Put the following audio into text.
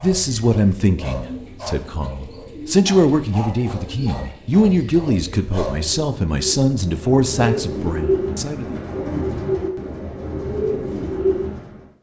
"This is what I'm thinking," said Conall. "Since you are working every day for the king, you and your gillies could put myself and my sons into 4 sacks of bran inside of them.